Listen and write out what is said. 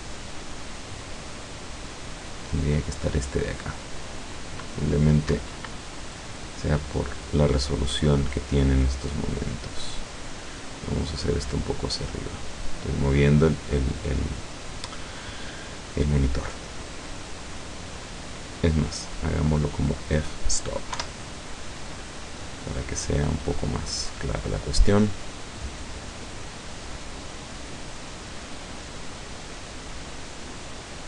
Tendría que estar este de acá. Posiblemente sea por la resolución que tiene en estos momentos. Vamos a hacer esto un poco hacia arriba. Estoy moviendo el monitor. Es más, hagámoslo como f-stop para que sea un poco más clara la cuestión.